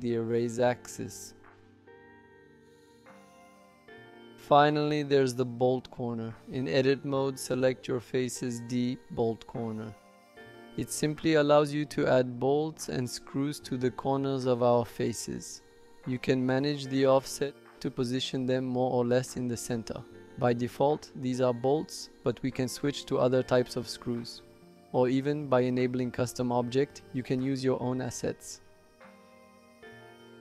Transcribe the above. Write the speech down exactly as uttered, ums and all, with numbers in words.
the erase axis. Finally, there's the bolt corner. In edit mode, select your face's D bolt corner. It simply allows you to add bolts and screws to the corners of our faces. You can manage the offset to position them more or less in the center. By default, these are bolts, but we can switch to other types of screws. Or even by enabling custom object, you can use your own assets.